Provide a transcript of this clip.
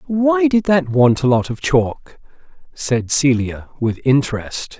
"Why did that want a lot of chalk?" said Celia with interest.